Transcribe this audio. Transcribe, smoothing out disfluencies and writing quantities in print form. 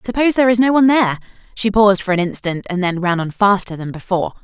Suppose there is no one there? She paused for an instant and then ran on faster than before.